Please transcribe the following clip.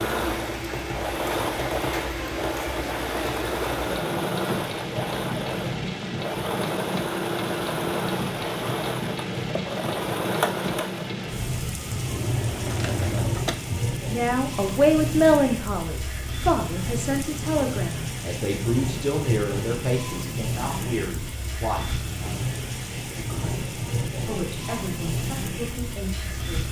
Now, away with melancholy. Father has sent a telegram. As they drew still nearer, their faces cannot hear twice. For which everyone kept looking anxiously.